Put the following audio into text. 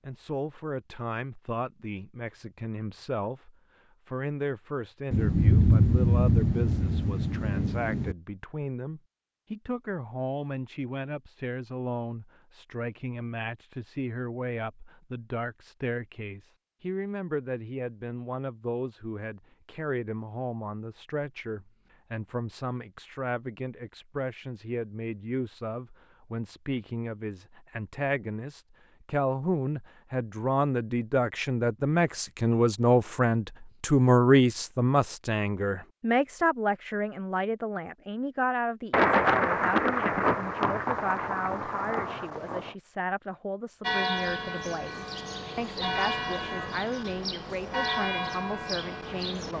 and so for a time thought the Mexican himself, for in their first interview but little other business was transacted between them. He took her home, and she went upstairs alone, striking a match to see her way up the dark staircase. He remembered that he had been one of those who had carried him home on the stretcher, and from some extravagant expressions he had made use of when speaking of his antagonist, Calhoun had drawn the deduction that the Mexican was no friend to Maurice the mustanger. Meg stopped lecturing and lighted the lamp. Amy got out of the easy chair without any effort, and Jill forgot how tired she was as she sat up to hold the slippers nearer to the blaze. Thanks and best wishes. I remain your grateful friend and humble servant, Jane Lowe.